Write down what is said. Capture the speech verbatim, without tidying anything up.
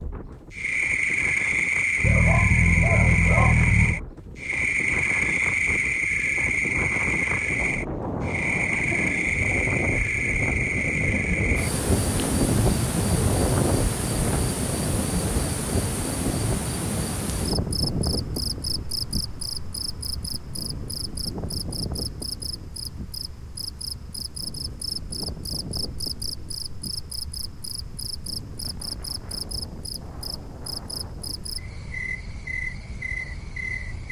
(no speech)